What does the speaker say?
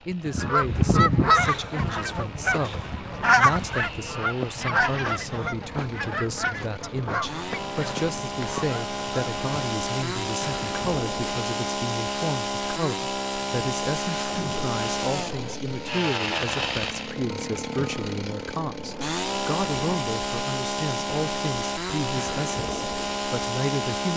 In this way, the soul makes such images from itself, not that the soul or some part of the soul be turned into this or that image, but just as we say that a body is named in distinct colors because of its being informed with color, that its essence comprise all things immaterially as effects pre-exist virtually in their cause. God alone therefore understands all things through his essence, but neither the human